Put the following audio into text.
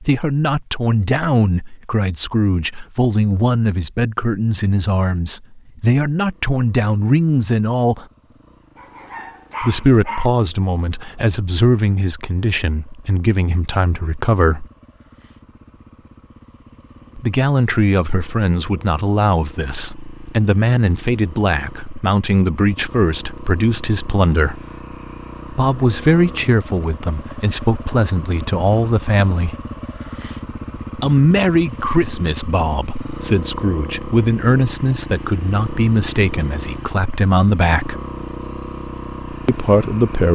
"They are not torn down," cried Scrooge, folding one of his bed curtains in his arms. "They are not torn down, rings and all." The Spirit paused a moment, as observing his condition, and giving him time to recover. The gallantry of her friends would not allow of this, and the man in faded black, mounting the breach first, produced his plunder. Bob was very cheerful with them, and spoke pleasantly to all the family. "A Merry Christmas, Bob," said Scrooge, with an earnestness that could not be mistaken, as he clapped him on the back. Part of the